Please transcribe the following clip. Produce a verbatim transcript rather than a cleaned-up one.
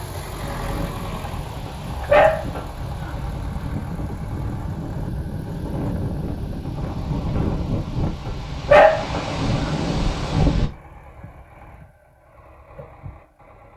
(no speech)